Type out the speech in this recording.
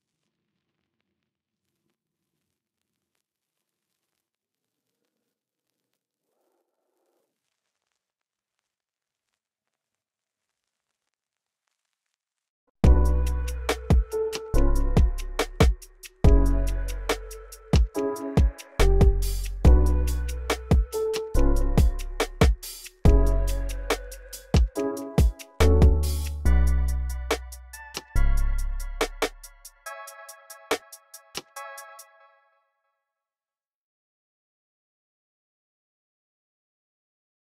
(no speech)